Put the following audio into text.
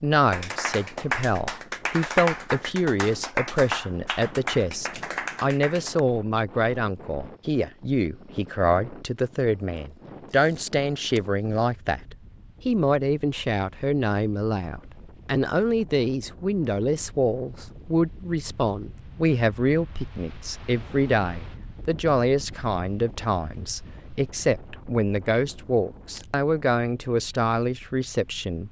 "No," said Capel, who felt a furious oppression at the chest. "I never saw my great uncle. Here, you," he cried to the third man, "don't stand shivering like that." He might even shout her name aloud, and only these windowless walls would respond. We have real picnics every day, the jolliest kind of times, except when the ghost walks. They were going to a stylish reception